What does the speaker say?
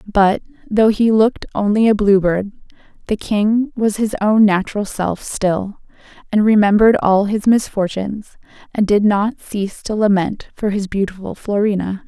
But, though he looked only a bluebird, the king was his own natural self still, and remembered all his misfortunes, and did not cease to lament for his beautiful Florina.